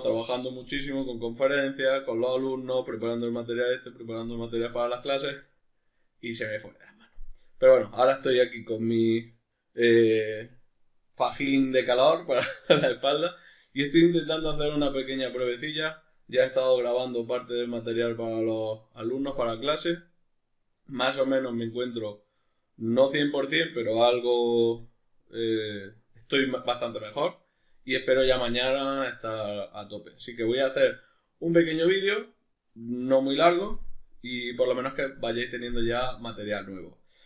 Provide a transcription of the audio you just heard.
trabajando muchísimo con conferencias, con los alumnos, preparando el material preparando el material para las clases, y se me fue de las manos. Pero bueno, ahora estoy aquí con mi fajín de calor para la espalda y estoy intentando hacer una pequeña pruebecilla. Ya he estado grabando parte del material para los alumnos, para clase. Más o menos me encuentro, no 100%, pero algo, estoy bastante mejor. Y espero ya mañana estar a tope. Así que voy a hacer un pequeño vídeo, no muy largo, y por lo menos que vayáis teniendo ya material nuevo.